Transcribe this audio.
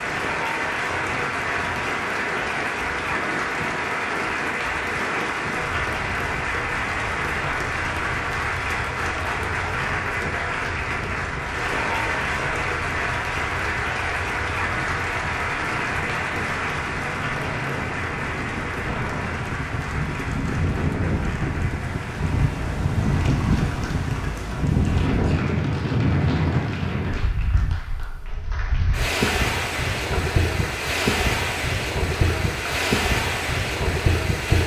(no speech)